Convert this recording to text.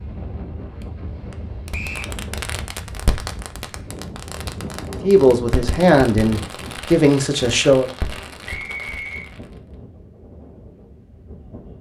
Peebles with his hand in giving such a show.